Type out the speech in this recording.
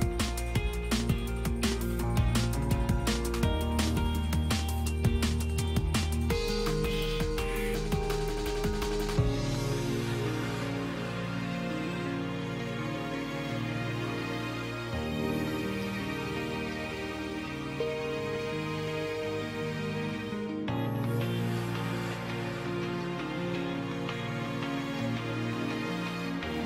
(no speech)